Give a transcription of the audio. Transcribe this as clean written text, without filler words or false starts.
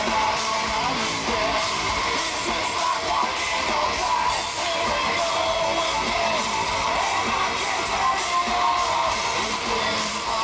(no speech)